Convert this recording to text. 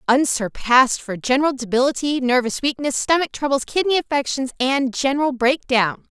unsurpassed for general debility, nervous weakness, stomach troubles, kidney infections, and general breakdown.